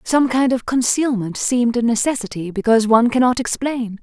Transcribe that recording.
Some kind of concealment seemed a necessity because one cannot explain.